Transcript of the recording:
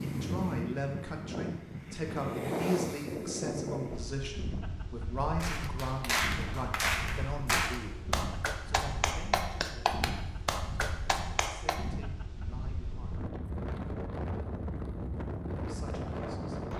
dry, level country take up an easily accessible position with rising ground to the right, then on the field. Safety lie behind. Such a process.